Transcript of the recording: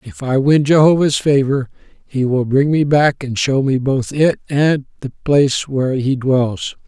If I win Jehovah's favor, he will bring me back and show me both it and the place where he dwells.